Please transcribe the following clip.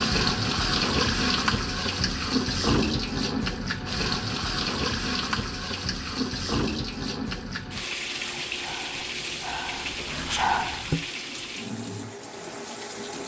(no speech)